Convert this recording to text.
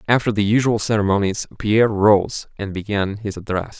After the usual ceremonies, Pierre rose and began his address.